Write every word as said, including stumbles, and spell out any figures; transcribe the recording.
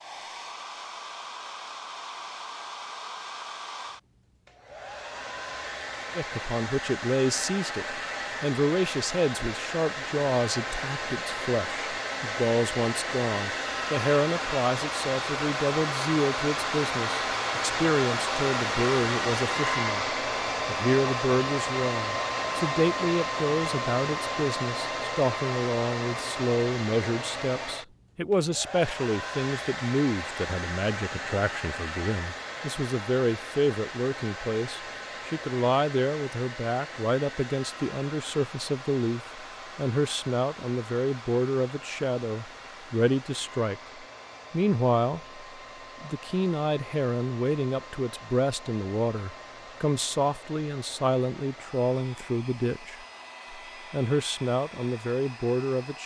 Deck upon which it lay seized it, and voracious heads with sharp jaws attacked its flesh. The gulls once gone, the heron applies itself with redoubled zeal to its business. Experience told the bird it was a fisherman, but here the bird was wrong. Sedately it goes about its business, stalking along with slow, measured steps. It was especially things that moved that had a magic attraction for Grim. This was a very favorite lurking place. She could lie there with her back right up against the undersurface of the leaf, and her snout on the very border of its shadow, ready to strike. Meanwhile, the keen-eyed heron, wading up to its breast in the water, comes softly and silently trawling through the ditch, and her snout on the very border of its